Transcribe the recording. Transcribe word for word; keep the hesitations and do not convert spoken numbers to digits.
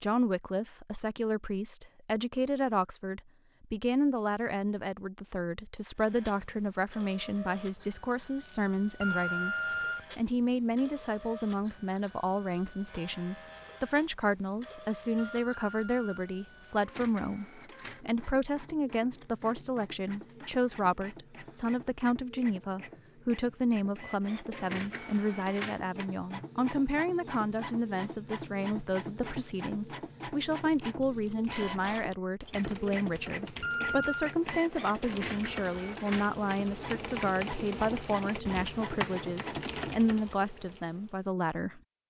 John Wycliffe, a secular priest, educated at Oxford, began in the latter end of Edward the Third to spread the doctrine of Reformation by his discourses, sermons, and writings, and he made many disciples amongst men of all ranks and stations. The French cardinals, as soon as they recovered their liberty, fled from Rome, and protesting against the forced election, chose Robert, son of the Count of Geneva, who took the name of Clement the Seventh and resided at Avignon. On comparing the conduct and events of this reign with those of the preceding, we shall find equal reason to admire Edward and to blame Richard. But the circumstance of opposition surely will not lie in the strict regard paid by the former to national privileges, and the neglect of them by the latter.